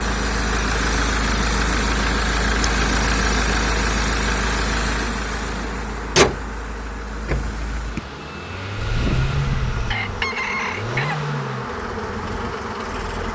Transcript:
(no speech)